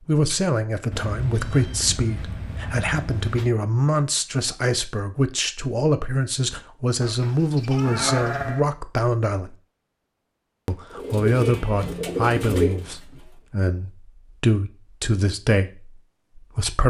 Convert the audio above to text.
We were sailing at the time with great speed, and happened to be near a monstrous iceberg which, to all appearances, was as immovable as a rock-bound island. While the other part, I believe, and do to this day, was perfect.